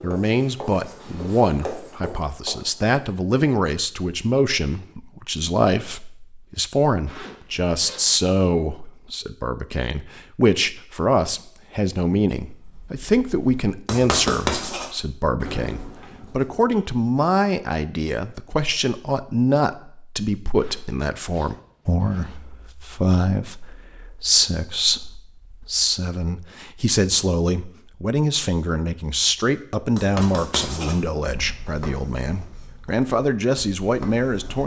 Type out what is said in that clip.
There remains but one hypothesis, that of a living race to which motion, which is life, is foreign. Just so, said Barbicane, which, for us, has no meaning. I think that we can answer, said Barbicane, but according to my idea, the question ought not to be put in that form. 4, 5, 6, 7, he said slowly, wetting his finger and making straight up and down marks on the window ledge, cried the old man. Grandfather Jesse's white mare is torn